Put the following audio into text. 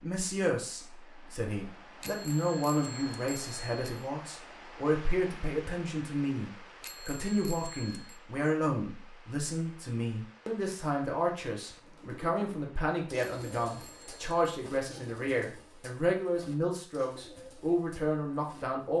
"Messieurs," said he, "let no one of you raise his head as he walks, or appear to pay attention to me. Continue walking. We are alone. Listen to me." During this time, the archers, recovering from the panic they had undergone, charged the aggressors in the rear, and regulars milled strokes overturned or knocked down all